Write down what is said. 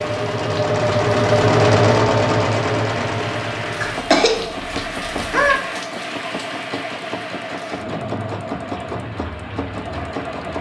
(no speech)